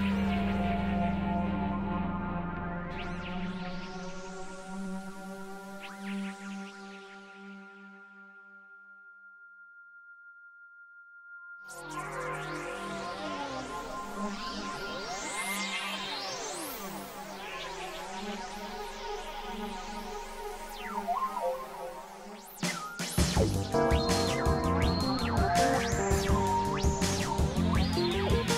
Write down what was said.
(no speech)